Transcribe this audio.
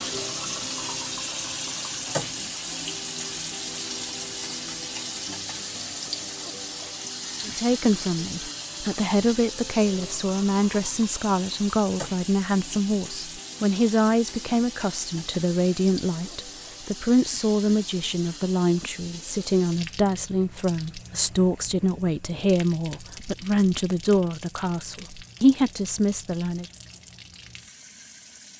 Taken from me, at the head of it the Caliph saw a man dressed in scarlet and gold riding a handsome horse. When his eyes became accustomed to the radiant light, the Prince saw the magician of the lime tree sitting on a dazzling throne. The storks did not wait to hear more, but ran to the door of the castle. He had dismissed the learned